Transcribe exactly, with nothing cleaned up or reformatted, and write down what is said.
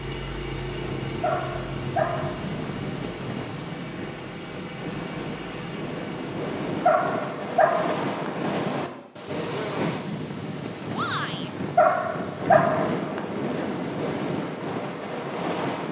Why?